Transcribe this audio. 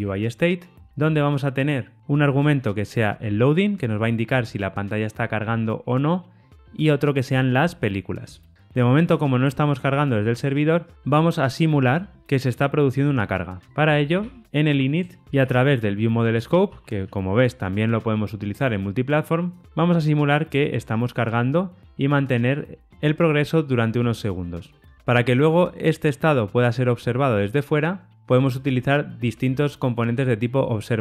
UI State, donde vamos a tener un argumento que sea el loading, que nos va a indicar si la pantalla está cargando o no, y otro que sean las películas. De momento, como no estamos cargando desde el servidor, vamos a simular que se está produciendo una carga. Para ello, en el init y a través del ViewModelScope, que como ves también lo podemos utilizar en multiplatform, vamos a simular que estamos cargando y mantener el progreso durante unos segundos. Para que luego este estado pueda ser observado desde fuera, podemos utilizar distintos componentes de tipo Observer.